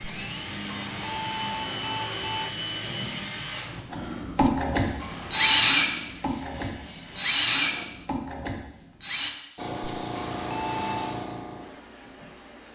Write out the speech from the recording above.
(no speech)